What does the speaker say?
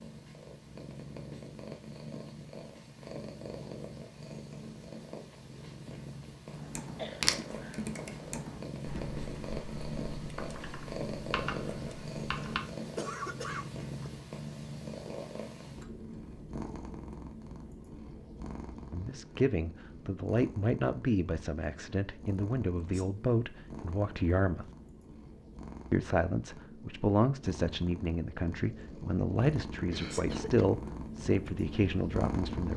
Misgiving that the light might not be, by some accident, in the window of the old boat, and walked to Yarmouth. Your silence, which belongs to such an evening in the country, when the lightest trees are quite still, save for the occasional droppings from their